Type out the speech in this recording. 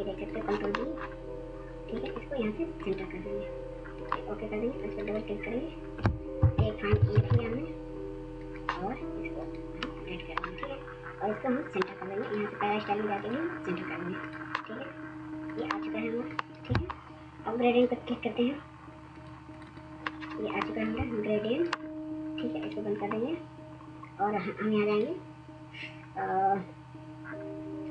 देखिए फिर कंट्रोल जी, ठीक है। इसको यहाँ से सेंटर कर देंगे, ओके कर देंगे। इस पर डबल क्लिक करेंगे, एक फाइन लिख लिया हमने और इसको ऐड कर देंगे, ठीक है। और इसको हम सेंटर कर देंगे, यहाँ से पैरा स्टाइल में जाके हम सेंटर कर देंगे, ठीक है। ये आ चुका है हमारा, ठीक है। अब ग्रेडियंट पर क्लिक करते हैं, ये आ चुका है हमारा ग्रेडियंट, ठीक है। इसको बंद कर देंगे और हम यहाँ जाएंगे